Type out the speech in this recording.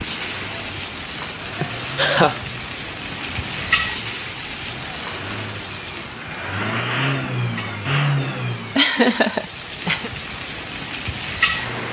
(no speech)